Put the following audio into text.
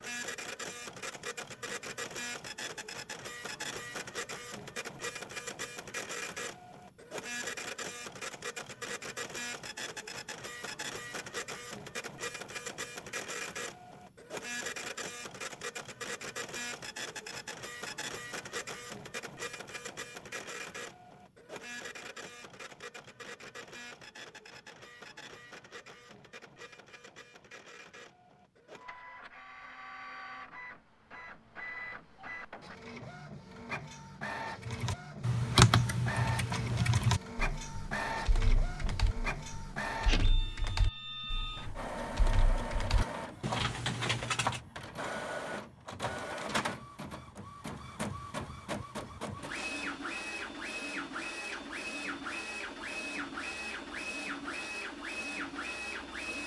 (no speech)